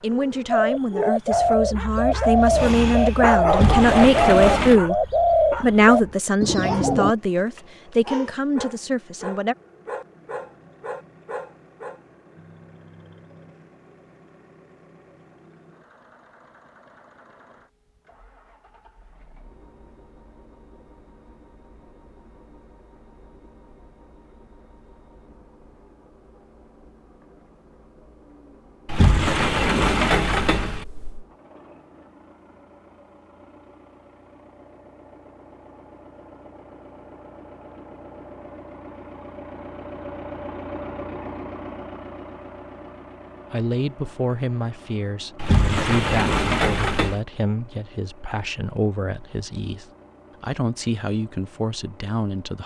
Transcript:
In wintertime, when the earth is frozen hard, they must remain underground and cannot make their way through. But now that the sunshine has thawed the earth, they can come to the surface and whatever... I laid before him my fears, and drew back in order to let him get his passion over at his ease. I don't see how you can force it down into the